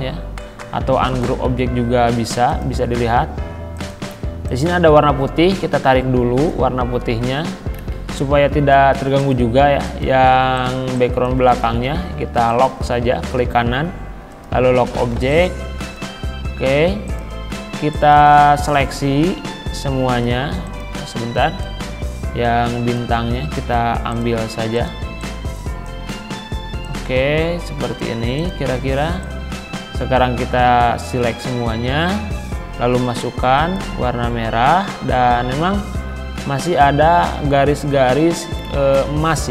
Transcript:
ya, atau ungroup object juga bisa dilihat. Di sini ada warna putih, kita tarik dulu warna putihnya supaya tidak terganggu juga ya. Yang background belakangnya kita lock saja, klik kanan lalu lock object. Oke, kita seleksi semuanya. Sebentar, yang bintangnya kita ambil saja. Oke, seperti ini kira-kira. Sekarang kita select semuanya, lalu masukkan warna merah, dan memang masih ada garis-garis emas